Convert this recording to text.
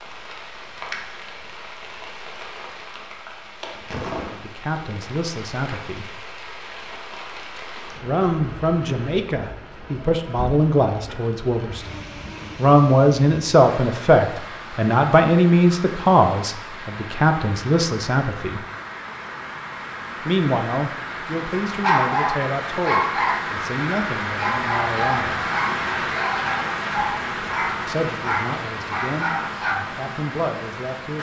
The captain's listless apathy. Rum from Jamaica. He pushed bottle and glass towards Wolverstone. Rum was in itself an effect, and not by any means the cause, of the captain's listless apathy. Meanwhile, you are pleased to remember the tale I've told, and say nothing that I might not allow. The subject was not raised again, and Captain Blood was left to